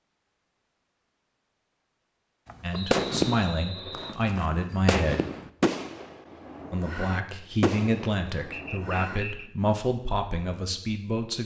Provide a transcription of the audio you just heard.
And, smiling, I nodded my head. On the black, heaving Atlantic, the rapid, muffled popping of a speedboat's